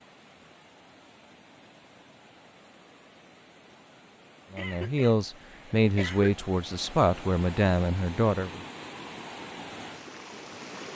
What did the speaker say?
On their heels, made his way towards the spot where Madame and her daughter were.